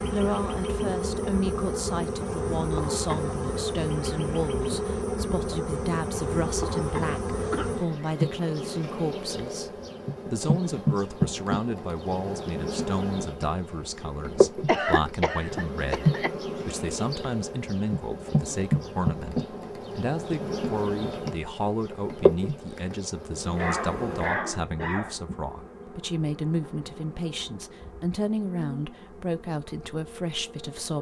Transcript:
Laurent at first only caught sight of the one ensemble of stones and walls, spotted with dabs of russet and black, formed by the clothes and corpses. The zones of earth were surrounded by walls made of stones of diverse colors, black and white and red, which they sometimes intermingled for the sake of ornament. And as they quarried, they hollowed out beneath the edges of the zones double docks having roofs of rock. But she made a movement of impatience, and turning round, broke out into a fresh fit of sobbing.